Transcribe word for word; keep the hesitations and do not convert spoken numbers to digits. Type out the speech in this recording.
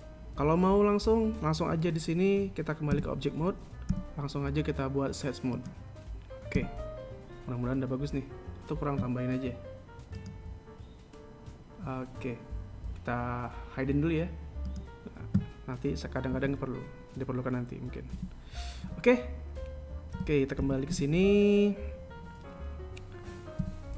Kalau mau langsung, langsung aja di sini kita kembali ke object mode, langsung aja kita buat sets mode. Oke, mudah-mudahan udah bagus nih. Itu kurang tambahin aja. Oke, kita hide dulu ya. Nanti kadang-kadang perlu, diperlukan nanti mungkin. Oke, oke kita kembali ke sini.